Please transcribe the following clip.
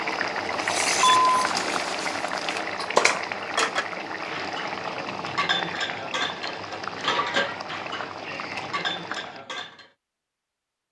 (no speech)